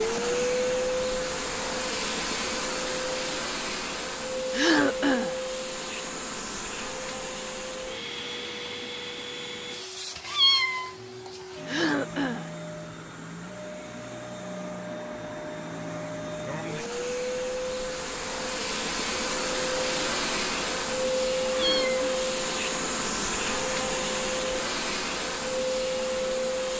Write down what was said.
(no speech)